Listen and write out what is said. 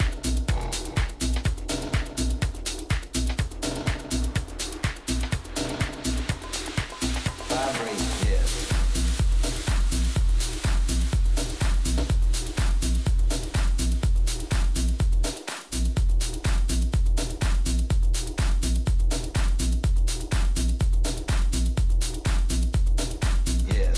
(no speech)